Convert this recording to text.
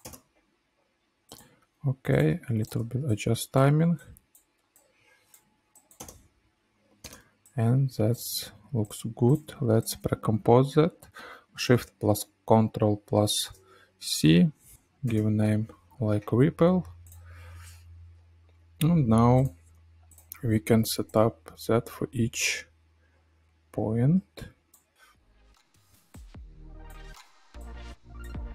Okay, a little bit adjust timing. And that looks good. Let's pre-compose that. Shift plus Control plus C. Give a name like Ripple. And now we can set up that for each point.